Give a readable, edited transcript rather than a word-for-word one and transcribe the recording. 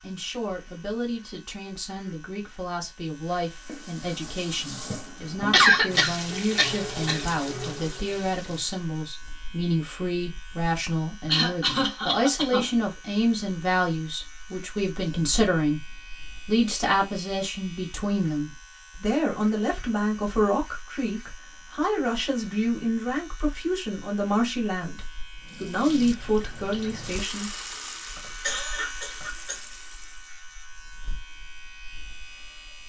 In short, ability to transcend the Greek philosophy of life and education is not secured by a mere shifting about of the theoretical symbols meaning free, rational, and worthy. The isolation of aims and values, which we have been considering, leads to opposition between them. There, on the left bank of a rock creek, high rushes grew in rank profusion on the marshy land. To now leave Fort Kearny Station,